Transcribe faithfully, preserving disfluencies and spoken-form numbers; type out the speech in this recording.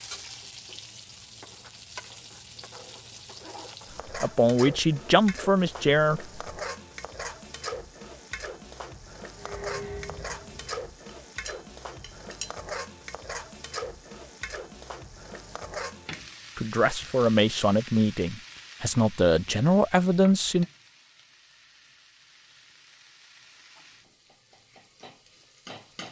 Upon which he jumped from his chair. To dress for a Masonic meeting. Has not the general evidence in